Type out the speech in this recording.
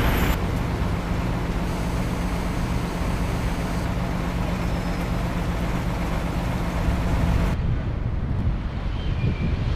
(no speech)